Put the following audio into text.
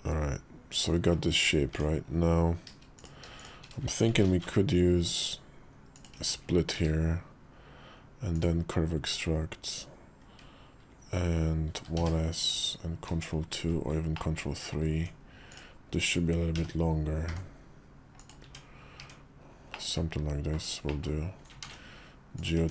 Alright, so we got this shape right now. I'm thinking we could use a split here and then curve extract and 1s and Ctrl 2 or even Ctrl 3. This should be a little bit longer. Something like this will do. Geo